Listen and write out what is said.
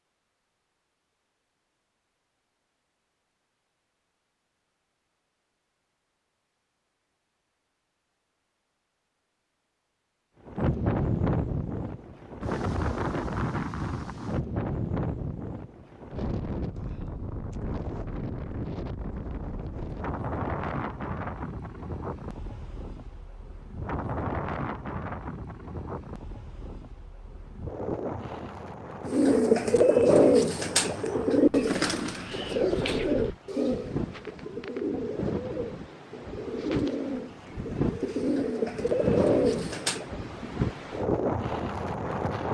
(no speech)